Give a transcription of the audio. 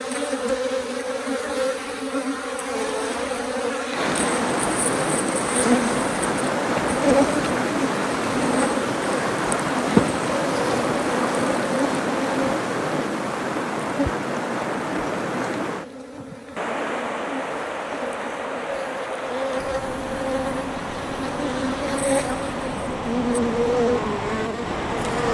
(no speech)